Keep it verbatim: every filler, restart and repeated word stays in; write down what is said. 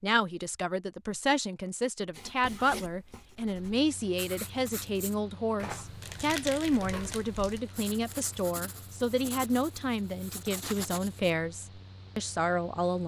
Now he discovered that the procession consisted of Tad Butler and an emaciated, hesitating old horse. Tad's early mornings were devoted to cleaning up the store, so that he had no time then to give to his own affairs. Sorrow all alone.